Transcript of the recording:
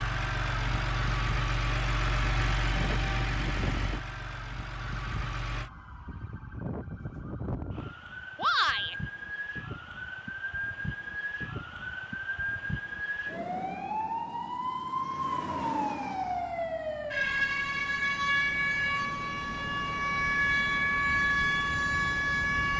(no speech)